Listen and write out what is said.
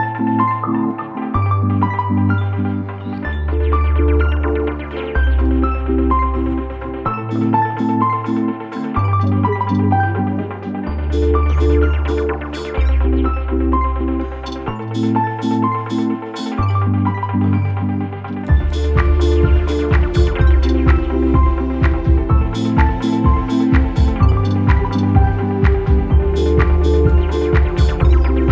(no speech)